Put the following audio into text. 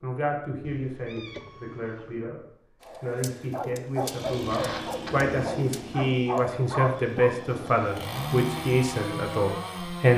I'm glad to hear you say it, declared Peter, nodding his head with approval, quite as if he was himself the best of fathers, which he isn't at all.